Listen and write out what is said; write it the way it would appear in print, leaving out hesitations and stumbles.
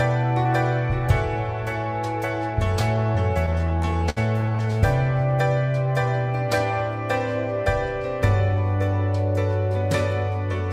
(no speech)